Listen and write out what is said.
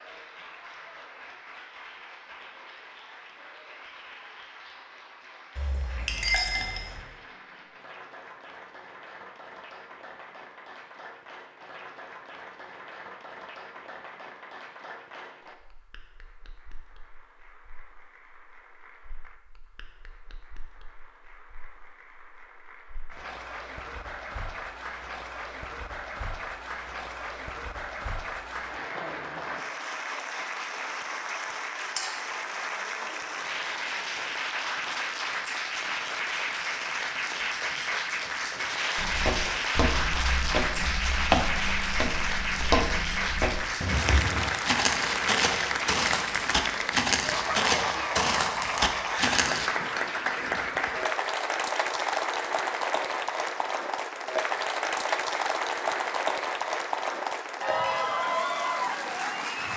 (no speech)